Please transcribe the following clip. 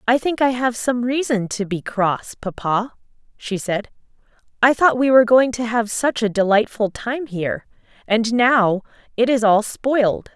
"I think I have some reason to be cross, Papa," she said. "I thought we were going to have such a delightful time here, and now it is all spoiled."